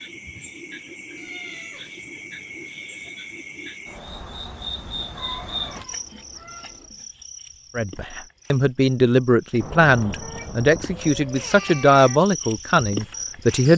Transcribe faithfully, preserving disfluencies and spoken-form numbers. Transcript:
Fredbear had been deliberately planned and executed with such a diabolical cunning that he had